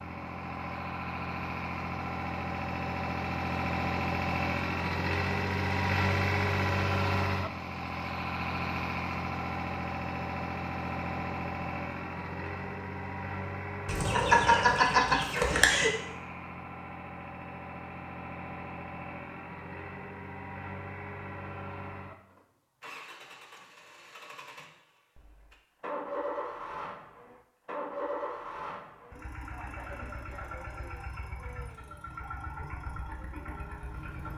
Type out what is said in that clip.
(no speech)